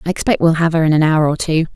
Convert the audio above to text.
I expect we'll have her in an hour or two.